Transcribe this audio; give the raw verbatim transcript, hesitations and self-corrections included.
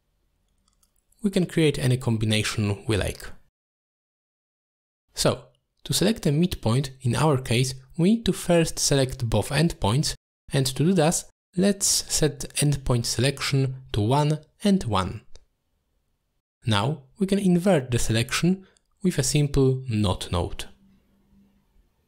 We can create any combination we like. So, to select a midpoint, in our case, we need to first select both endpoints, and to do that, let's set endpoint selection to one and one. Now we can invert the selection with a simple not node.